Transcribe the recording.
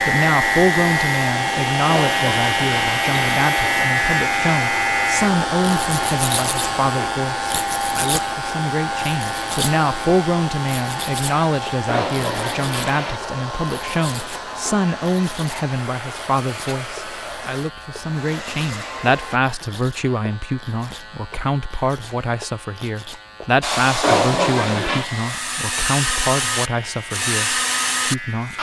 But now, full-grown to man, acknowledged as I hear by John the Baptist and in public shown, Son owed from heaven by his Father's voice, I look for some great change. But now, full-grown to man, acknowledged as I hear by John the Baptist and in public shown, Son owned from heaven by his Father's voice, I look for some great change. That fast to virtue I impute not, or count part of what I suffer here. That fast to virtue I impute not, or count part of what I suffer here. Impute not.